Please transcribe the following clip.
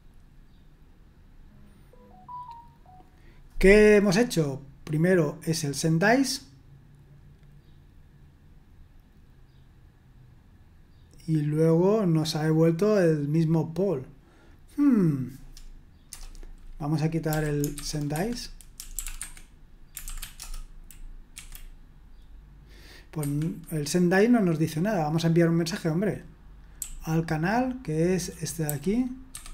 ¿Qué hemos hecho? Primero es el send dice y luego nos ha devuelto el mismo poll. Vamos a quitar el send dice. Pues el send dice no nos dice nada. Vamos a enviar un mensaje, hombre, al canal, que es este de aquí.